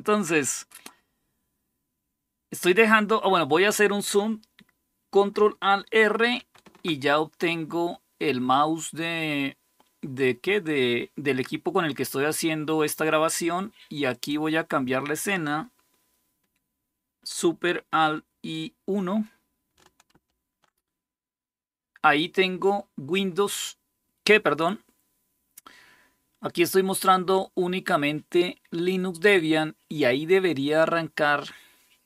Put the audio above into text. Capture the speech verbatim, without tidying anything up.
Entonces, estoy dejando, oh, bueno, voy a hacer un zoom, control alt R y ya obtengo el mouse de, de ¿qué? De, del equipo con el que estoy haciendo esta grabación. Y aquí voy a cambiar la escena, super alt I uno. Ahí tengo Windows, ¿qué? Perdón. Aquí estoy mostrando únicamente Linux Debian y ahí debería arrancar